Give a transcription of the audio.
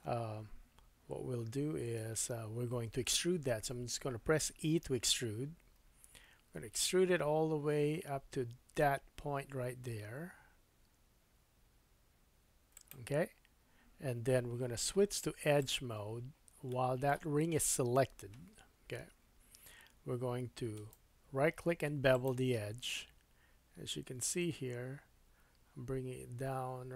what we'll do is we're going to extrude that. So I'm just going to press E to extrude. I'm going to extrude it all the way up to that point right there. Okay, and then we're going to switch to edge mode while that ring is selected. Okay, we're going to right click and bevel the edge. As you can see here, I'm bringing it down